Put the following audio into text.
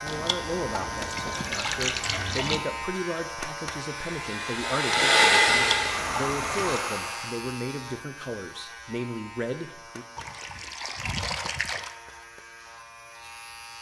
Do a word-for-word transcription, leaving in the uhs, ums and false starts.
Well, I don't know about that stuff. They make up pretty large packages of pemmican for the artist. There were four of them. They were made of different colors, namely red,